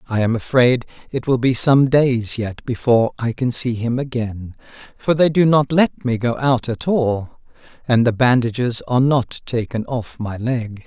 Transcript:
I am afraid it will be some days yet before I can see him again, for they do not let me go out at all, and the bandages are not taken off my leg.